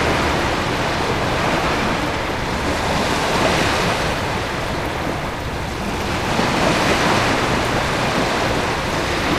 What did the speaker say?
(no speech)